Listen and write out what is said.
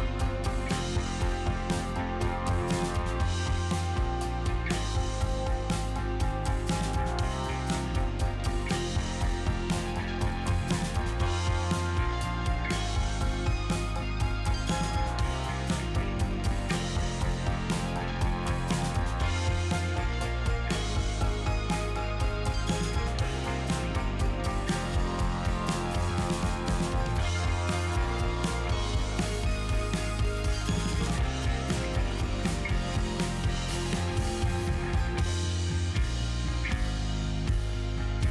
(no speech)